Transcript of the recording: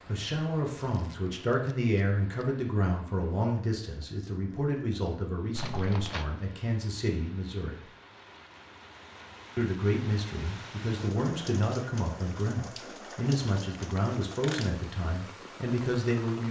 A shower of frogs which darkened the air and covered the ground for a long distance is the reported result of a recent rainstorm at Kansas City, Missouri. The great mystery, because the worms could not have come up on the ground, inasmuch as the ground was frozen at the time, and because they were